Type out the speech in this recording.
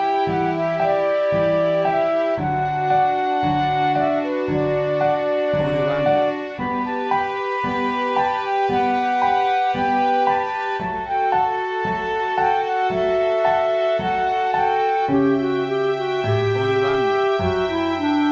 (no speech)